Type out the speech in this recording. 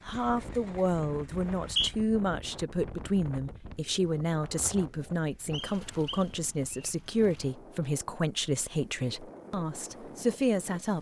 Half the world were not too much to put between them if she were now to sleep of nights in comfortable consciousness of security from his quenchless hatred. Sophia sat up